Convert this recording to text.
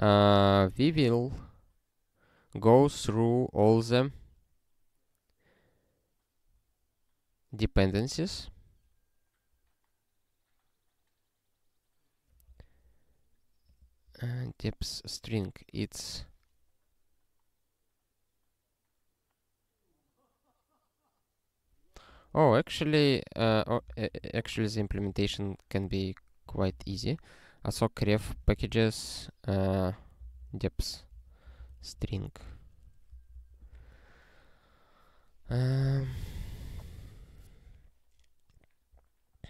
we will go through all the dependencies and depth string. It's actually the implementation can be quite easy. Assoc ref packages depth string.